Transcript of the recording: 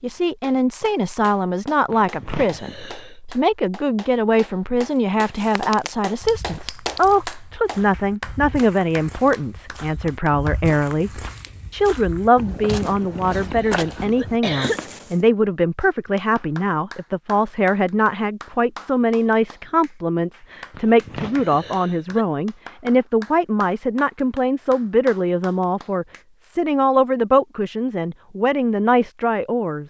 You see, an insane asylum is not like a prison. To make a good getaway from prison, you have to have outside assistance. Oh, 'twas nothing of any importance, answered Prowler airily. Children loved being on the water better than anything else, and they would have been perfectly happy now if the false hare had not had quite so many nice compliments to make to Rudolph on his rowing, and if the white mice had not complained so bitterly of them all for sitting all over the boat cushions and wetting the nice dry oars.